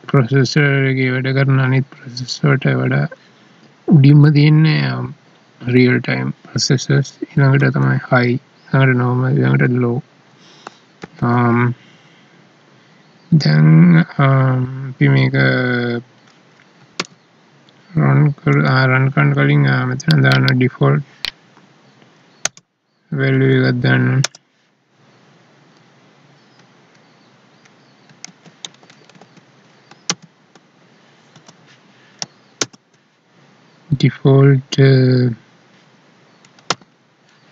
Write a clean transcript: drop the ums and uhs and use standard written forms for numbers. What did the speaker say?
Processor එකේ වැඩ කරන අනිත් ප්‍රොසෙසර්ට වඩා උඩින්ම තියෙන්නේ රියල් ටයිම් ප්‍රොසෙසර්ස්. ඊළඟට තමයි හයි, ඊළඟට නෝමල්, ඊළඟට ලෝ. දැන් අපි මේක රන් කරන්න කලින් මෙතන දාන ඩිෆෝල්ට් value එකක් දාන්න. default